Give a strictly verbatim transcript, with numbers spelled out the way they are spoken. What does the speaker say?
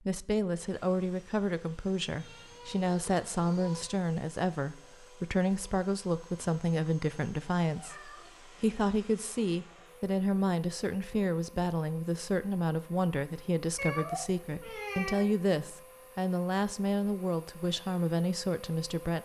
Miss Bayliss had already recovered her composure. She now sat somber and stern as ever, returning Spargo's look with something of indifferent defiance. He thought he could see that in her mind a certain fear was battling with a certain amount of wonder that he had discovered the secret. "I can tell you this. I am the last man in the world to wish harm of any sort to Mister Brett.